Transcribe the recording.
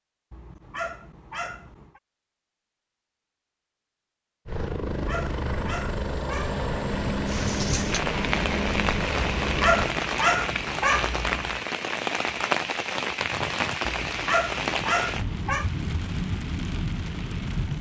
(no speech)